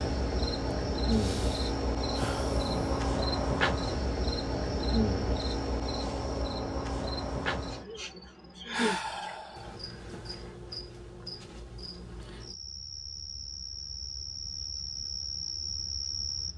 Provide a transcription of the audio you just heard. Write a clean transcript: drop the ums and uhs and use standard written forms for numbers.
(no speech)